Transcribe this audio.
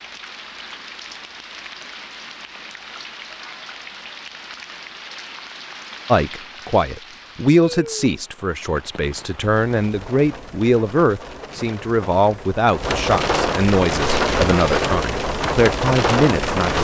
Ike, quiet. Wheels had ceased for a short space to turn, and the great wheel of Earth seemed to revolve without the shocks and noises of another time. Declared 5 minutes, not